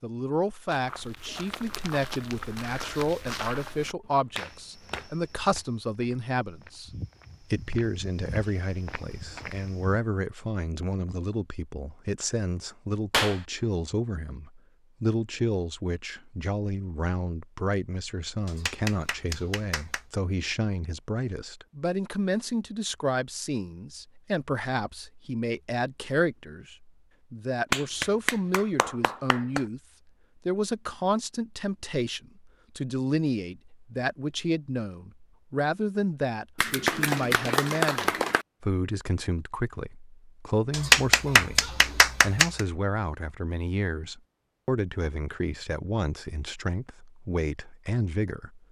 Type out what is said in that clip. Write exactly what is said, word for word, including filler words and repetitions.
The literal facts are chiefly connected with the natural and artificial objects and the customs of the inhabitants. It peers into every hiding place, and wherever it finds one of the little people, it sends little cold chills over him. Little chills which jolly, round, bright Mister Sun cannot chase away, though he shine his brightest. But in commencing to describe scenes, and perhaps he may add characters, that were so familiar to his own youth, there was a constant temptation to delineate that which he had known, rather than that which he might have imagined. Food is consumed quickly, clothing more slowly, and houses wear out after many years, reported to have increased at once in strength, weight, and vigor.